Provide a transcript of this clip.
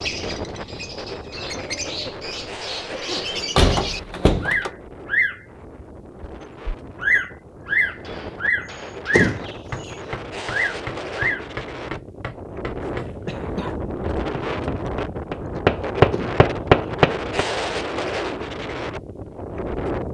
(no speech)